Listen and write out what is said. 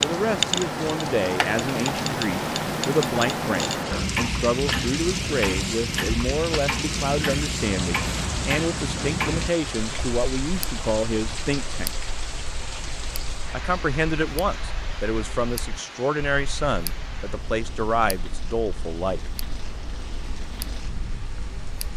For the rest, he was born today as an ancient Greek with a blank brain, and struggles through to his grave with a more or less beclouded understanding and with distinct limitations to what we used to call his think tank. I comprehended at once that it was from this extraordinary sun that the place derived its doleful light.